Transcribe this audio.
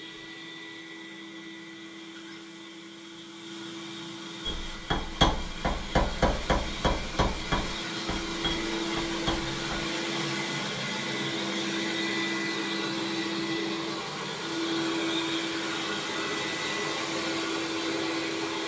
(no speech)